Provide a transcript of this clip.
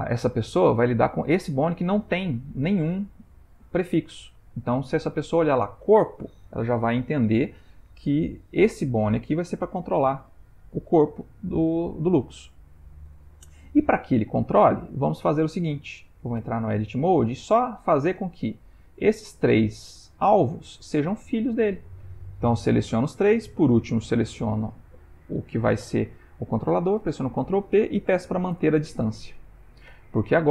essa pessoa vai lidar com esse bônus que não tem nenhum prefixo. Então, se essa pessoa olhar lá corpo, ela já vai entender que esse bônus aqui vai ser para controlar o corpo do Lux. E para que ele controle, vamos fazer o seguinte. Eu vou entrar no Edit Mode e só fazer com que esses 3 alvos sejam filhos dele. Então, eu seleciono os 3, por último seleciono o que vai ser o controlador, pressiono Ctrl P e peço para manter a distância. Porque agora